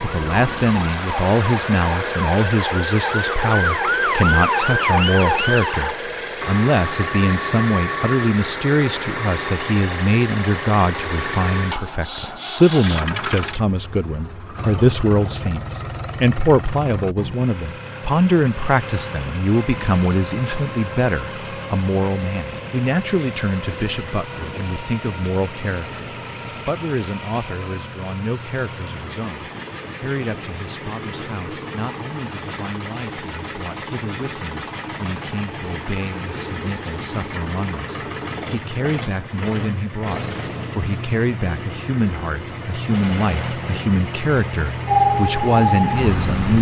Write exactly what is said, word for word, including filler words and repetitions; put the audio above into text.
But the last enemy, with all his malice and all his resistless power, cannot touch our moral character, unless it be in some way utterly mysterious to us that he is made under God to refine and perfect it. Civil men, says Thomas Goodwin, are this world's saints, and poor Pliable was one of them. Ponder and practice them, and you will become what is infinitely better, a moral man. We naturally turn to Bishop Butler when we think of moral character. Butler is an author who has drawn no characters of his own. Carried up to his father's house, not only the divine life he had brought hither with him when he came to obey and submit and suffer among us, he carried back more than he brought, for he carried back a human heart, a human life, a human character, which was and is unmovable.